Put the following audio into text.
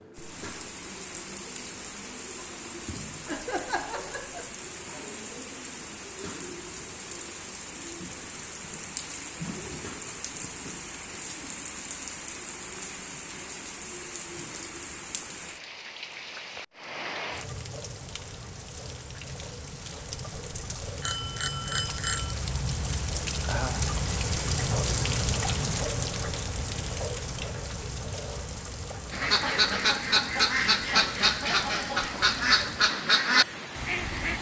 (no speech)